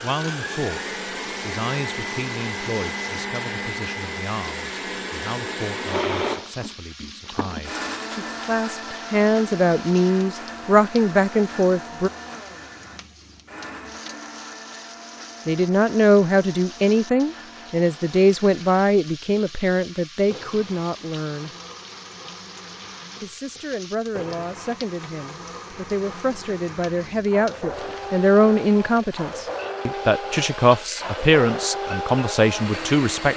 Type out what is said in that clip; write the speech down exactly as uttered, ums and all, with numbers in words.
While in the fort, his eyes were keenly employed to discover the position of the arms and how the fort might most successfully be surprised. She clasped hands about knees, rocking back and forth. They did not know how to do anything, and as the days went by, it became apparent that they could not learn. His sister and brother-in-law seconded him, but they were frustrated by their heavy outfit and their own incompetence. That Chichikov's appearance and conversation were too respectful